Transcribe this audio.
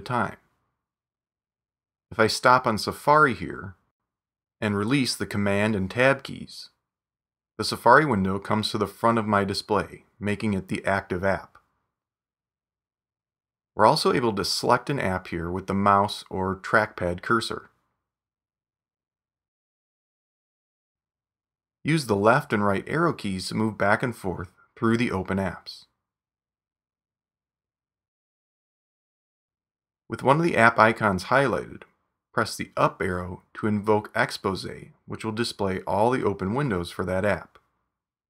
time. If I stop on Safari here and release the Command and Tab keys, the Safari window comes to the front of my display, making it the active app. We're also able to select an app here with the mouse or trackpad cursor. Use the left and right arrow keys to move back and forth through the open apps. With one of the app icons highlighted, press the up arrow to invoke Expose, which will display all the open windows for that app.